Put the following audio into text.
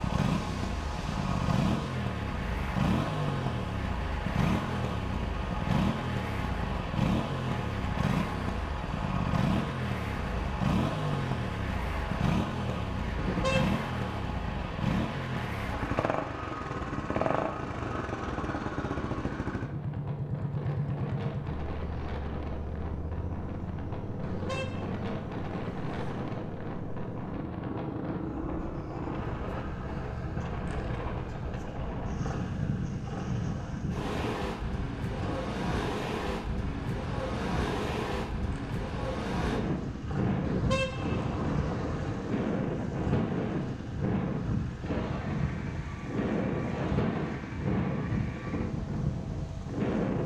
(no speech)